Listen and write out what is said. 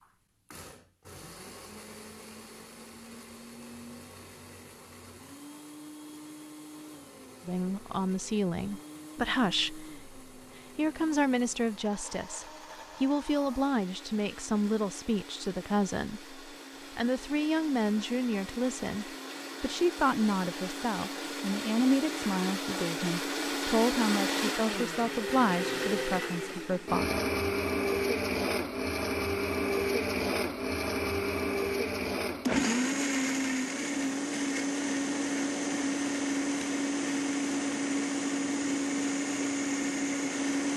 On the ceiling. But hush! Here comes our Minister of Justice. He will feel obliged to make some little speech to the cousin. And the three young men drew near to listen. But she thought not of herself, and the animated smile she gave him told how much she felt herself obliged for the preference of her thought.